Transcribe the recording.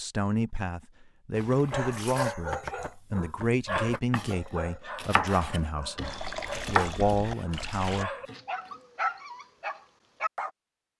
stony path, they rode to the drawbridge and the great gaping gateway of Drachenhausen, where wall and tower